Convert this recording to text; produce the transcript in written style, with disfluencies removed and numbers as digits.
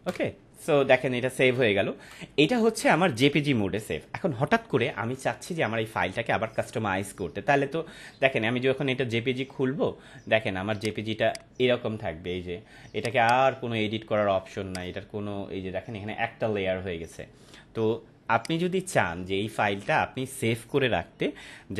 ওকে, so দেখেন এটা save হয়ে গেল। এটা হচ্ছে আমার জেপিজি মোডে সেভ। এখন হঠাৎ করে আমি চাচ্ছি যে আমার এই ফাইলটাকে আবার কাস্টমাইজ করতে, তাহলে তো দেখেন আমি যখন এটা জেপিজি খুলবো, দেখেন আমার জেপিজিটা এরকম থাকবে। এই যে এটাকে আর কোনো এডিট করার অপশন নাই, এটার কোনো এই যে দেখেন এখানে একটা লেয়ার হয়ে গেছে। তো আপনি যদি চান যে এই ফাইলটা আপনি সেভ করে রাখতে,